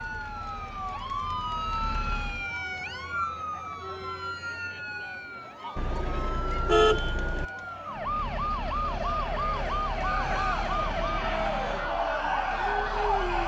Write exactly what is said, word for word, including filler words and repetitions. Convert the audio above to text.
(no speech)